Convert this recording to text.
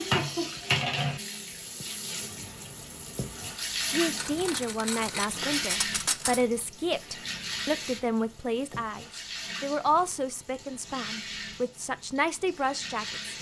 We had danger one night last winter, but it escaped. Looked at them with pleased eyes. They were all so spick and span, with such nicely brushed jackets,